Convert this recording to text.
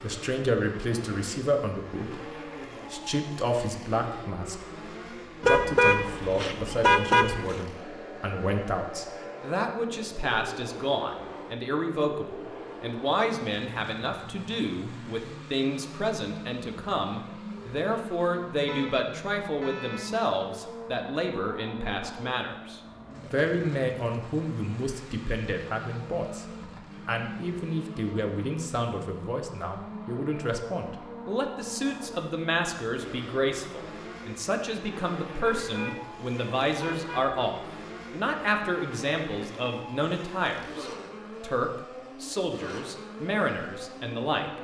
The stranger replaced the receiver on the hook, stripped off his black mask, dropped it on the floor beside the insurance warden, and went out. That which is past is gone and irrevocable, and wise men have enough to do with things present and to come, therefore they do but trifle with themselves that labor in past matters. Very men on whom you most depended have been bought, and even if they were within sound of your voice now, you wouldn't respond. Let the suits of the maskers be graceful, and such as become the person when the visors are off, not after examples of known attires, Turk, soldiers, mariners, and the like.